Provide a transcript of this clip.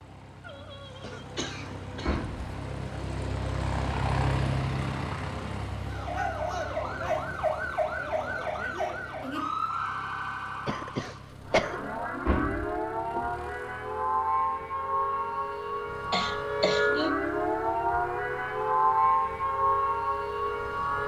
(no speech)